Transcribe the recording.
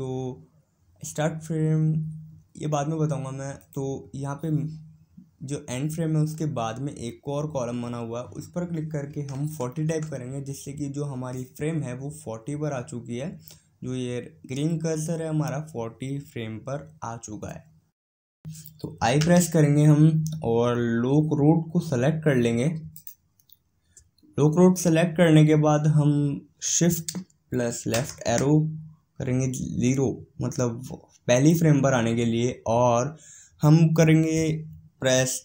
तो start frame ये बाद में बताऊंगा मैं। तो यहाँ पे जो एंड फ्रेम है उसके बाद में एक और कॉलम बना हुआ है, उस पर क्लिक करके हम 40 टाइप करेंगे, जिससे कि जो हमारी फ्रेम है वो 40 पर आ चुकी है। जो ये ग्रीन कर्सर है हमारा 40 फ्रेम पर आ चुका है। तो आई प्रेस करेंगे हम और लॉक रूट को सेलेक्ट कर लेंगे। लॉक रूट सेलेक्ट करने के बाद हम शिफ्ट प्लस लेफ्ट एरो करेंगे 0, मतलब पहली फ्रेम पर आने के लिए, और हम करेंगे प्रेस